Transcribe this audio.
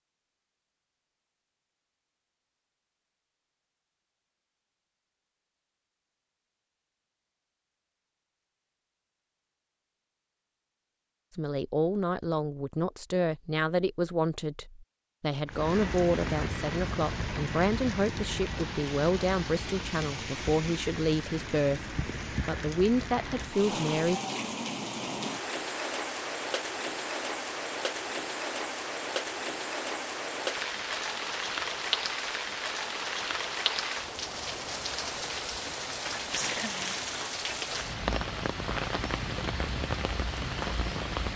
all night long would not stir now that it was wanted. They had gone aboard about 7 o'clock, and Brandon hoped the ship would be well down Bristol Channel before he should leave his berth. But the wind that had filled Mary